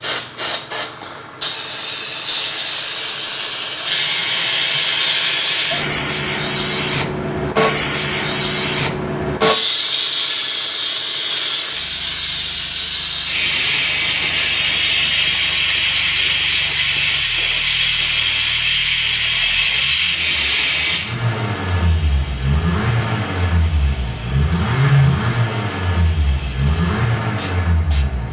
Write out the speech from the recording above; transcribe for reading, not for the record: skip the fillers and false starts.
(no speech)